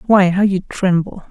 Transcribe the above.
Why? How you tremble?